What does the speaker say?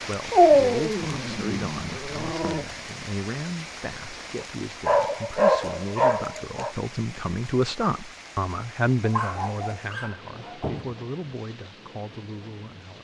Well, the old fox hurried on with Dot's wagon, and he ran fast to get to his dad, and pretty soon the little duck girl felt him coming to a stop. Mama hadn't been gone more than half an hour before the little boy duck called to Lulu and Ella.